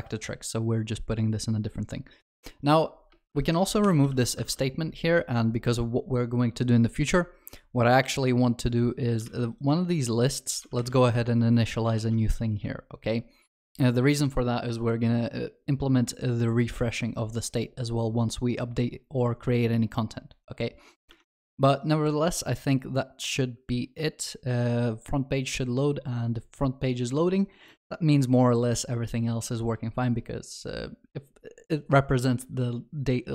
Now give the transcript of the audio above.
the trick. So we're just putting this in a different thing. Now, we can also remove this if statement here, and because of what we're going to do in the future, what I actually want to do is one of these lists, let's go ahead and initialize a new thing here, okay? The reason for that is we're gonna implement the refreshing of the state as well once we update or create any content, okay? But nevertheless, I think that should be it. Front page should load, and the front page is loading. That means more or less everything else is working fine, because if it represents the